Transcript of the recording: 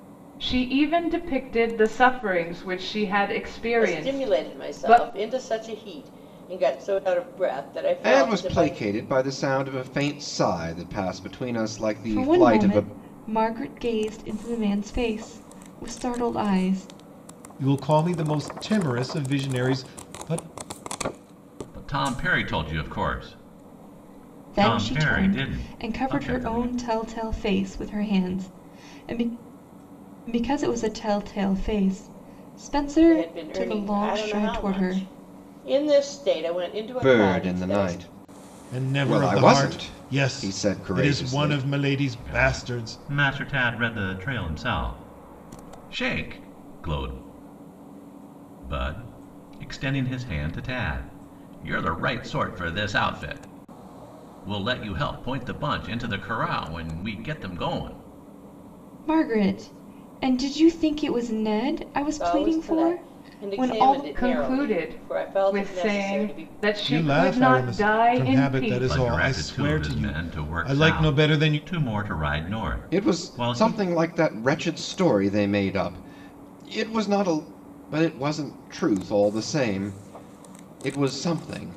She even depicted the sufferings which she had experienced. I stimulated myself into such a heat and got so out of breath that I felt Anne was placated by the sound of a faint sigh that passed between us like the flight of a... Margaret gazed into the man's face with startled eyes. You will call me the most timorous of visionaries, but Tom Perry told you, of course. Then she turned and covered her own telltale face with her hands. And because it was a telltale face, Spencer took a long stride toward her. In this state, I went into a bird in the night. And never of the heart. Yes, he said courageously. It is one of Milady's bastards. Master Tad read the trail himself. Shake, glowed Bud, extending his hand to Tad. You're the right sort for this outfit. We'll let you help point the bunch into the corral when we get them going. Margaret, and did you think it was Ned I was pleading for? When all concluded with saying that she could not die in peace. That is all. I swear to you, I like no better than you. 2 more to ride north. It was something like that wretched story they made up. It was not but it wasn't truth all the same. It was something.